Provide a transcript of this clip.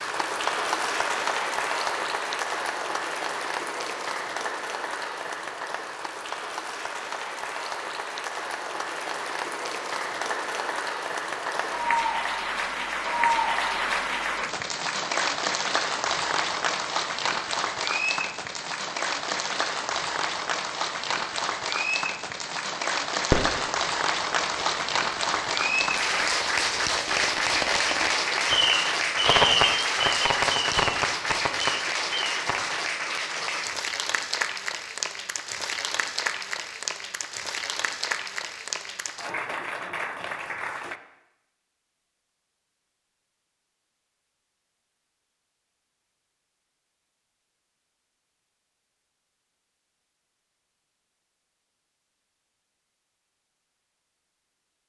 (no speech)